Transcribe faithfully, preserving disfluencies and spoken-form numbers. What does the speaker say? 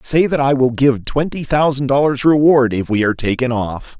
Say that I will give twenty thousand dollars reward if we are taken off.